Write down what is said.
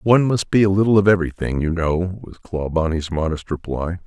"One must be a little of everything, you know," was Claw Bonnie's modest reply.